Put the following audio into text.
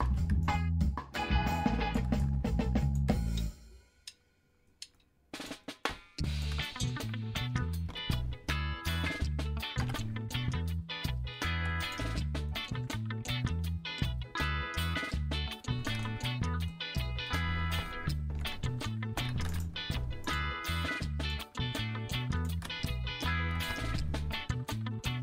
(no speech)